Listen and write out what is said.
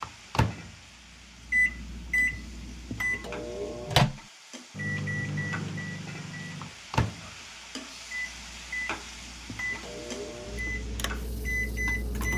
(no speech)